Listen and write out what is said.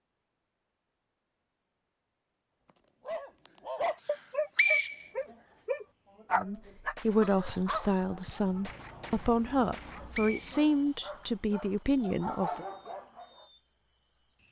And he would often style the sun upon her, for it seemed to be the opinion of the